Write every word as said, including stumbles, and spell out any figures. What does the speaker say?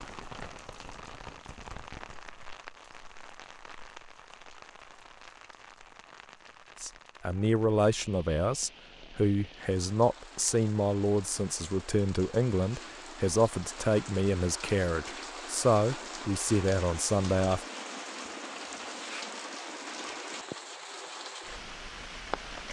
A near relation of ours, who has not seen my lord since his return to England, has offered to take me in his carriage. So we set out on Sunday afternoon.